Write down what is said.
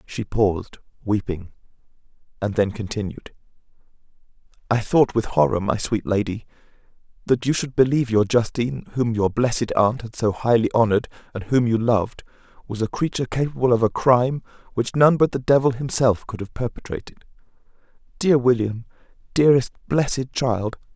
She paused, weeping, and then continued. "I thought with horror, my sweet lady, that you should believe your Justine, whom your blessed aunt had so highly honoured, and whom you loved, was a creature capable of a crime which none but the devil himself could have perpetrated. Dear William, dearest blessed child,